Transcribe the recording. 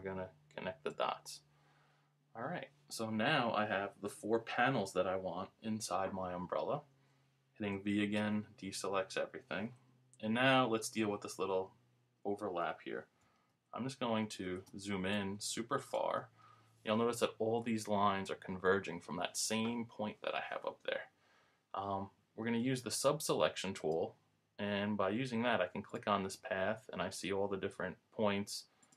We're going to connect the dots. Alright, so now I have the 4 panels that I want inside my umbrella. Hitting V again deselects everything. And now let's deal with this little overlap here. I'm just going to zoom in super far. You'll notice that all these lines are converging from that same point that I have up there. We're going to use the sub-selection tool, and by using that I can click on this path and I see all the different points